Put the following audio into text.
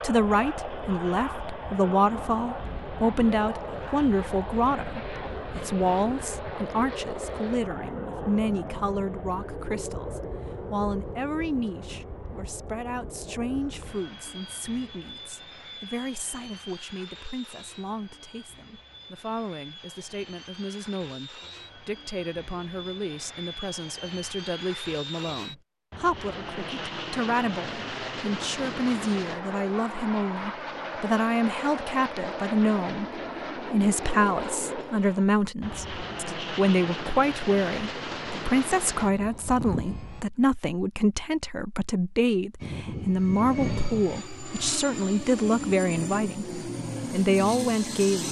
To the right and left of the waterfall opened out a wonderful grotto, its walls and arches glittering with many-colored rock crystals, while in every niche were spread out strange fruits and sweetmeats, the very sight of which made the princess long to taste them. The following is the statement of Mrs. Nolan, dictated upon her release in the presence of Mr. Dudley Field Malone. Hop, little cricket, to Rattleboy, and chirp in his ear that I love him only, but that I am held captive by the gnome in his palace under the mountains. When they were quite weary, the princess cried out suddenly that nothing would content her but to bathe in the marble pool, which certainly did look very inviting, and they all went gaily